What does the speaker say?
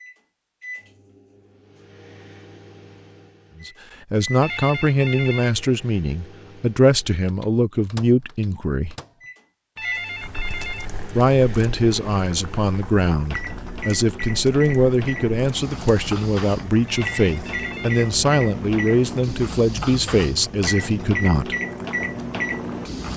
as not comprehending the master's meaning, addressed to him a look of mute inquiry. Raya bent his eyes upon the ground, as if considering whether he could answer the question without breach of faith, and then silently raised them to Fledgeby's face as if he could not.